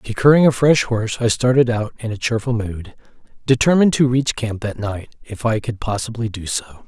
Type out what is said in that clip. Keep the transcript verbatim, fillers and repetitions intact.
Securing a fresh horse, I started out in a cheerful mood, determined to reach camp that night if I could possibly do so.